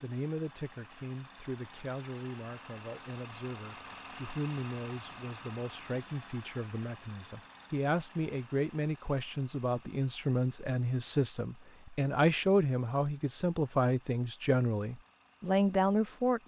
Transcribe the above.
The name of the ticker came through the casual remark of an observer, to whom the noise was the most striking feature of the mechanism. He asked me a great many questions about the instruments and his system, and I showed him how he could simplify things generally. Laying down their fork,